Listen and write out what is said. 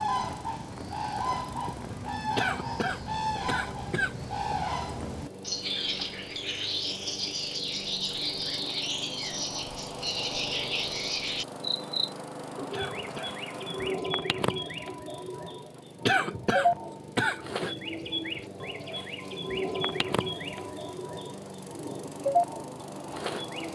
(no speech)